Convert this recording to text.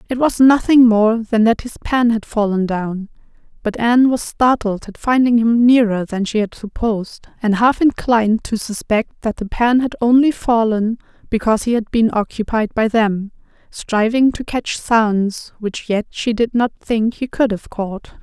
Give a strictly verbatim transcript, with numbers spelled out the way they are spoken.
It was nothing more than that his pen had fallen down, but Anne was startled at finding him nearer than she had supposed, and half inclined to suspect that the pen had only fallen because he had been occupied by them, striving to catch sounds which yet she did not think he could have caught.